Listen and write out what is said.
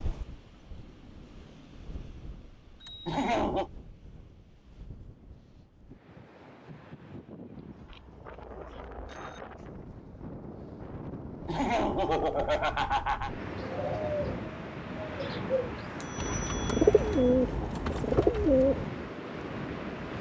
(no speech)